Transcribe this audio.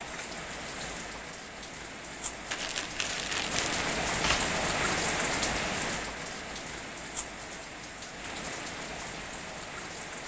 (no speech)